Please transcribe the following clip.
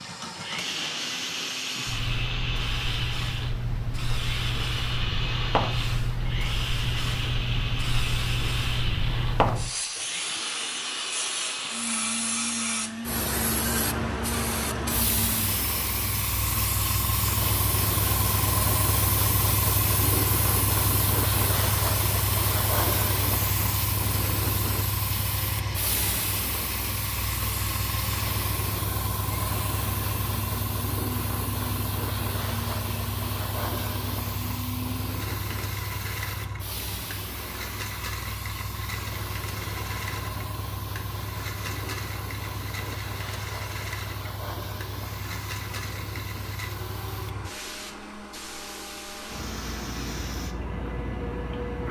(no speech)